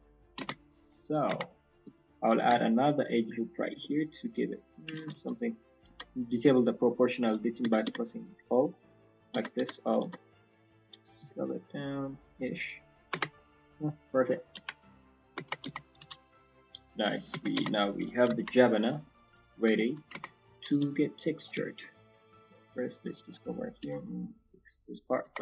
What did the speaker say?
So I'll add another edge loop right here to give it something. Disable the proportional editing by pressing O like this. Oh, scale it down ish. Perfect. Nice. Now we have the Jabana ready to get textured. First, let's just go right here and fix this part.